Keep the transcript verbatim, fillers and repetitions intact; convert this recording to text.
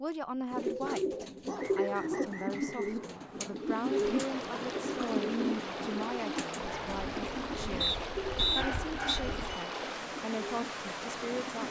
Will your honour have it white? I asked him very softly, for the brown appearance of its story, to my idea, was white as the shield, but he seemed to shake his head, and I thought to keep the spirits up.